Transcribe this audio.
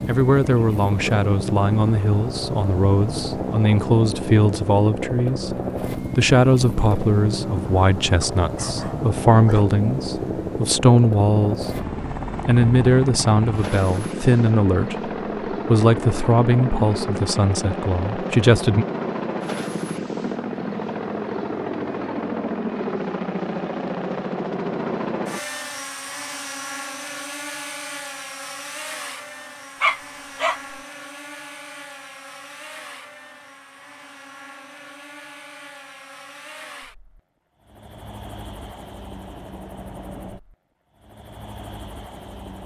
Everywhere there were long shadows lying on the hills, on the roads, on the enclosed fields of olive trees. The shadows of poplars, of wide chestnuts, of farm buildings, of stone walls, and in midair the sound of a bell, thin and alert, was like the throbbing pulse of the sunset glow. She jested.